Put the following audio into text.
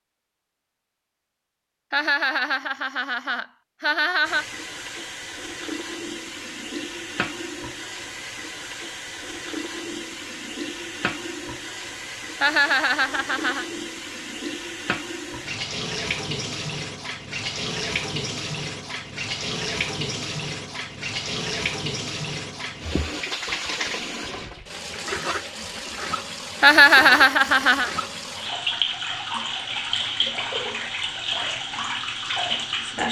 (no speech)